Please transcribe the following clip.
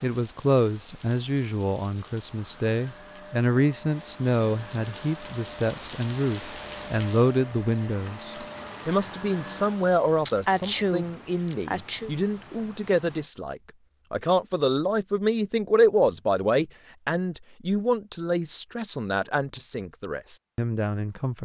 It was closed, as usual on Christmas Day, and a recent snow had heaped the steps and roof, and loaded the windows. There must have been somewhere or other something in me you didn't altogether dislike. I can't for the life of me think what it was, by the way, and you want to lay stress on that and to sink the rest. Him down in comfort.